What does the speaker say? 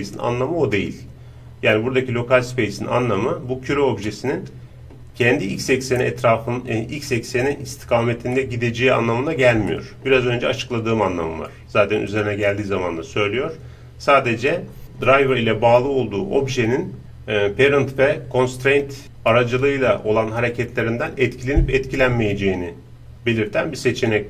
Anlamı o değil. Yani buradaki local space'in anlamı bu küre objesinin kendi x ekseni istikametinde gideceği anlamına gelmiyor. Biraz önce açıkladığım anlamı var. Zaten üzerine geldiği zaman da söylüyor. Sadece driver ile bağlı olduğu objenin parent ve constraint aracılığıyla olan hareketlerinden etkilenip etkilenmeyeceğini belirten bir seçenek